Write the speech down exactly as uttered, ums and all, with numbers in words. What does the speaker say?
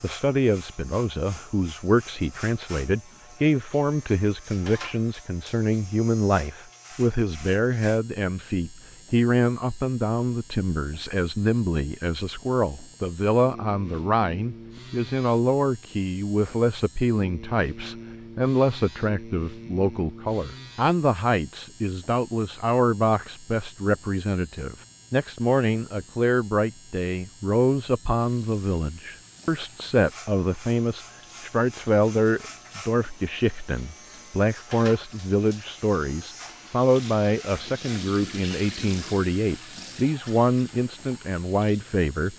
The study of Spinoza, whose works he translated, gave form to his convictions concerning human life. With his bare head and feet he ran up and down the timbers as nimbly as a squirrel. The villa on the Rhine is in a lower key with less appealing types and less attractive local color. On the Heights is doubtless Auerbach's best representative. Next morning a clear, bright day rose upon the village. First set of the famous Schwarzwälder Dorfgeschichten, Black Forest village stories, followed by a second group in eighteen forty-eight. These won instant and wide favor